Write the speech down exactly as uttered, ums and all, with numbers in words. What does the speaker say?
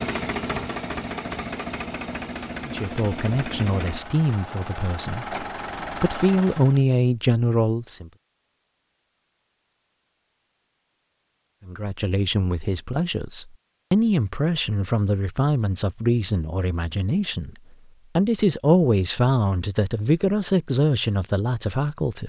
or connection or esteem for the person, but feel only a general sympathy. Congratulation with his pleasures, any impression from the refinements of reason or imagination, and it is always found that a vigorous exertion of the latter faculty